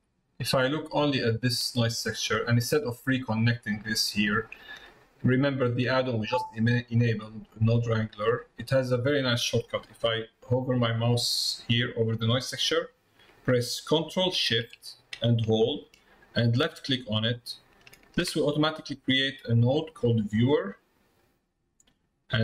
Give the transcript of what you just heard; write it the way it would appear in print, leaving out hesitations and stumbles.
if I look only at this noise texture, and instead of reconnecting this here, remember the add-on we just enabled, Node Wrangler, it has a very nice shortcut. If I hover my mouse here over the noise texture, press Ctrl-Shift and hold, and left click on it, this will automatically create a node called Viewer.